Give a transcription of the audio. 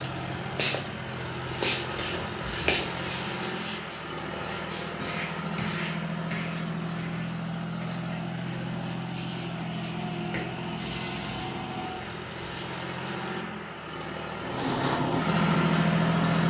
(no speech)